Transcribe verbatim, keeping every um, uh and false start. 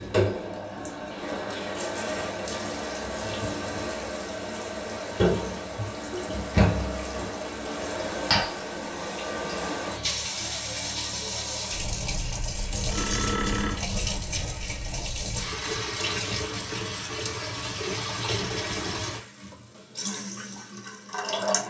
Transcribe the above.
(no speech)